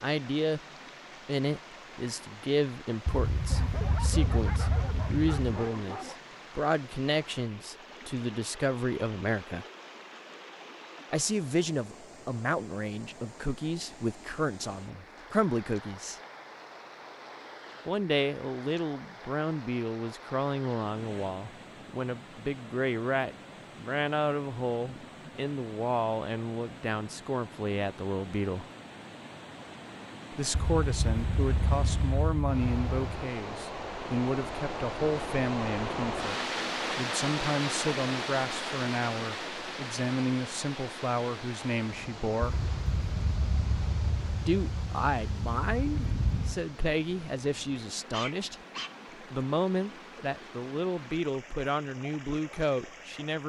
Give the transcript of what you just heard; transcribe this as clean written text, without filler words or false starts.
idea in it is to give importance, sequence, reasonableness, broad connections to the discovery of America. I see a vision of a mountain range of cookies with currants on them, crumbly cookies. One day, a little brown beetle was crawling along a wall when a big gray rat ran out of a hole in the wall and looked down scornfully at the little beetle. This courtesan, who had cost more money in bouquets than would have kept a whole family in comfort, would sometimes sit on the grass for an hour, examining the simple flower whose name she bore. "Do I mind?" said Peggy, as if she was astonished. The moment that the little beetle put on her new blue coat, she never